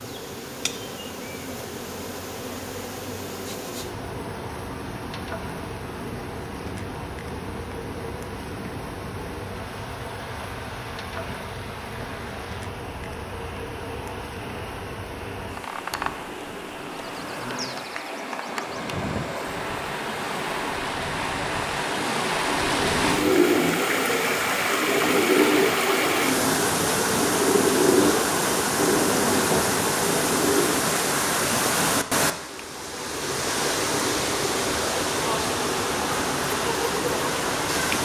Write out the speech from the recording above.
(no speech)